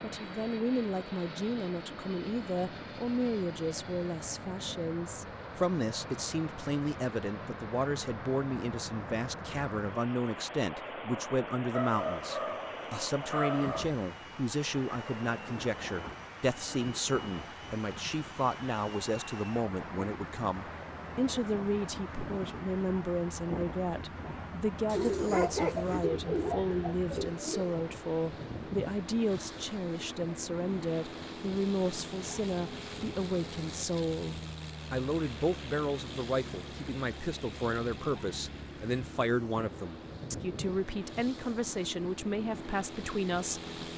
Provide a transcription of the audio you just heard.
But then women like Margine are not common either, or marriages were less fashions. From this, it seemed plainly evident that the waters had bored me into some vast cavern of unknown extent, which went under the mountains. A subterranean channel, whose issue I could not conjecture. Death seemed certain, and my chief thought now was as to the moment when it would come. Into the reed he poured remembrance and regret, the gathered lights of riot and folly lived and sorrowed for, the ideals cherished and surrendered, the remorseful sinner, the awakened soul. I loaded both barrels of the rifle, keeping my pistol for another purpose, and then fired one of them. I ask you to repeat any conversation which may have passed between us,